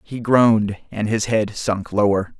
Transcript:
He groaned, and his head sunk lower.